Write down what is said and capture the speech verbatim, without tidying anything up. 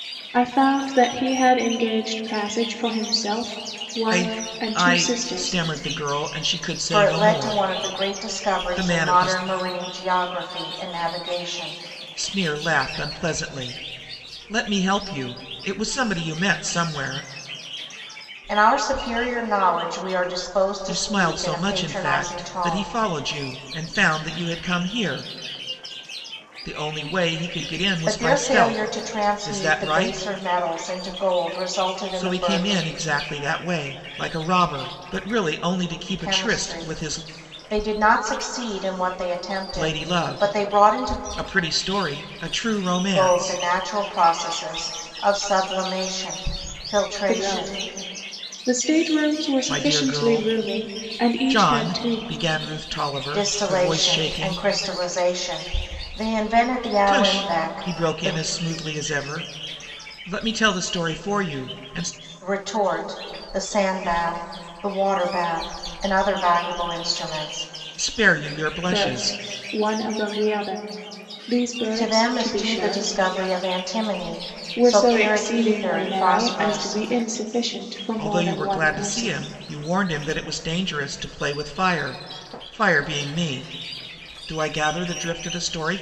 I found that he had engaged passage for himself, wife, I, and two I, sisters. stammered the girl, and she could say no more. For it led to one of the great discoveries of modern marine geography and navigation. Smear laughed unpleasantly. Let me help you. It was somebody you met somewhere. In our superior knowledge, we are disposed to. You smiled so much, in fact, tone. that he followed you and found that you had come here. The only way he could get in was by stealth. Failure to transmute Is that the right? baser metals into gold resulted in so he came in exactly that way, like a robber, but really only to keep chemistry. a tryst with his. They did not succeed in what they attempted. Lady Love. But they brought into a pretty story, a true romance. Both the natural processes of sublimation, filtration. The staterooms were sufficiently roomy, and each John, had two. began Ruth Tolliver, her voice shaking. and crystallization. They invented the Allen-Beck. He broke in as smoothly as ever. Let me tell the story for you. And retort, the sand bath, the water bath, and other valuable instruments. Spare you your blushes. Yes, one above the other. These birds, to them is due the discovery of antimony, were so exceedingly narrow as to be insufficient for more Although you were glad person. to see him, you warned him that it was dangerous to play with fire. Fire being me. Do I gather the drift of the story?